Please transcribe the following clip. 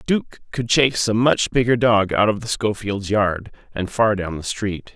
Duke could chase a much bigger dog out of the Schofields' yard and far down the street.